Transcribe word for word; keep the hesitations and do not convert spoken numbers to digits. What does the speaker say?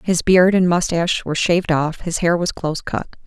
His beard and mustache were shaved off, his hair was close cut.